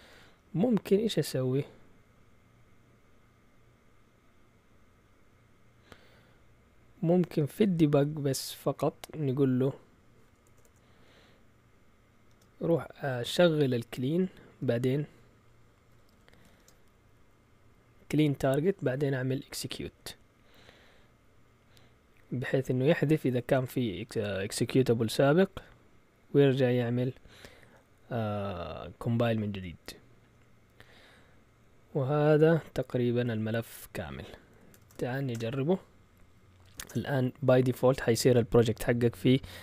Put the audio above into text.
ممكن ايش اسوي؟ ممكن في الديباج بس فقط نقول له روح شغل الكلين، بعدين كلين تارجت، بعدين اعمل اكسكيوت، بحيث انه يحذف اذا كان في اكسكيوتابل سابق ويرجع يعمل كومبايل من جديد. وهذا تقريبا الملف كامل. تعال نجربه. الآن باي ديفولت حيصير البروجكت حقك فيه